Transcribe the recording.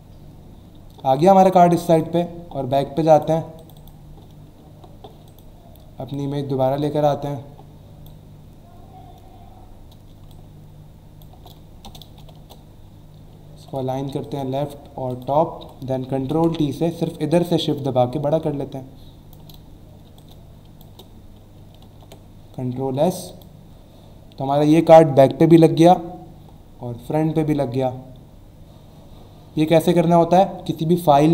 आ गया हमारा कार्ड इस साइड पे, और बैक पे जाते हैं, अपनी इमेज दोबारा लेकर आते हैं। इसको अलाइन करते हैं लेफ़्ट और टॉप, देन कंट्रोल T से सिर्फ इधर से शिफ्ट दबा के बड़ा कर लेते हैं, कंट्रोल S। तो हमारा ये कार्ड बैक पे भी लग गया और फ्रंट पे भी लग गया। ये कैसे करना होता है, किसी भी फाइल